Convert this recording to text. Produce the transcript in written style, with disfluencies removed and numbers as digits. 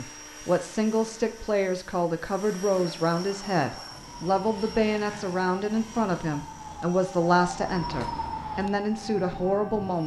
What single-stick players called a covered rose round his head, leveled the bayonets around and in front of him, and was the last to enter, and then ensued a horrible moment